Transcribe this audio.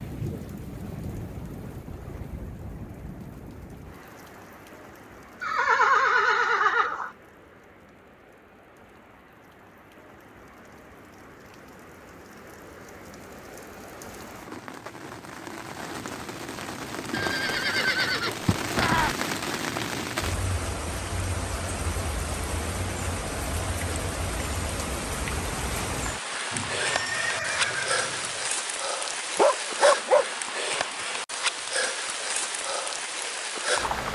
(no speech)